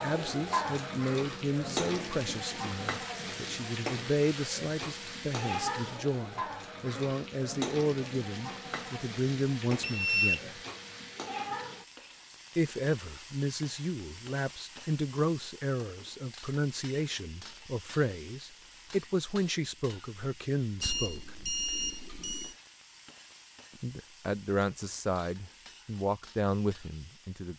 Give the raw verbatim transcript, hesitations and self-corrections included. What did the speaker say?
Absence had made him so precious to her that she would have obeyed the slightest behest with joy, as long as the order given were to bring them once more together. If ever Missus Yule lapsed into gross errors of pronunciation or phrase, it was when she spoke of her kinsfolk. At Durrance's side, and walked down with him into the